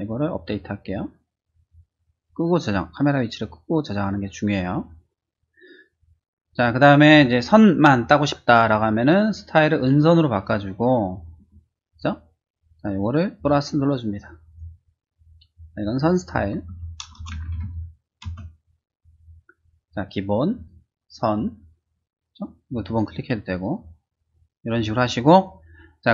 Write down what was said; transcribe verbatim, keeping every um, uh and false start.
이거를 업데이트 할게요. 끄고 저장, 카메라 위치를 끄고 저장하는 게 중요해요. 자, 그 다음에 이제 선만 따고 싶다라고 하면은 스타일을 은선으로 바꿔주고, 그죠? 자, 이거를 플러스 눌러줍니다. 자, 이건 선 스타일. 자, 기본, 선. 그죠? 이거 두 번 클릭해도 되고, 이런 식으로 하시고,